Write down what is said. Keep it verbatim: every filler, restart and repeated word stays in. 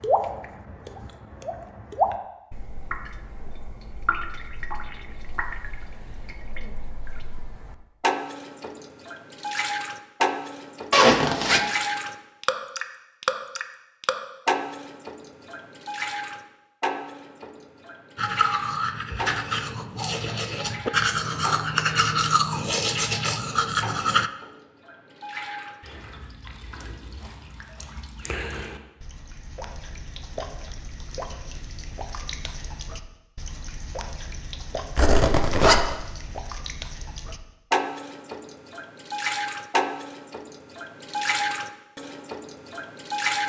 (no speech)